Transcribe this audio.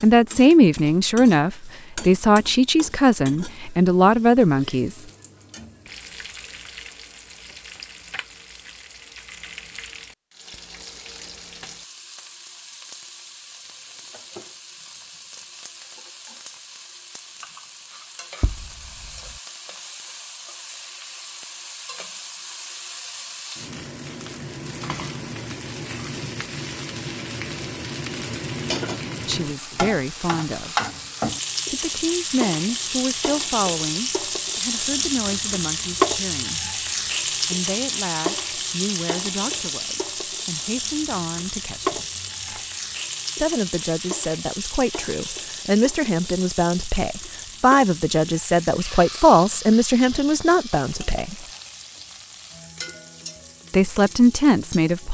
And that same evening, sure enough, they saw Chi-Chi's cousin and a lot of other monkeys. She was very fond of. But the king's men, who were still following, had heard the noise of the monkeys cheering, and they at last knew where the doctor was, and hastened on to catch him. 7 of the judges said that was quite true, and Mr. Hampton was bound to pay. 5 of the judges said that was quite false, and Mr. Hampton was not bound to pay. They slept in tents made of